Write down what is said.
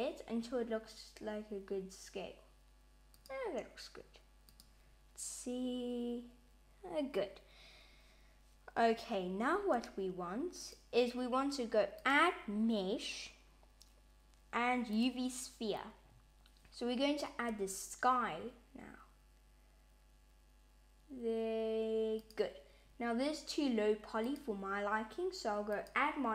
it until it looks like a good scale. That looks good. Let's see. Good. Okay, now what we want is we want to go add mesh and UV sphere. So we're going to add the sky now. Very good. Now there's too low poly for my liking, so I'll go add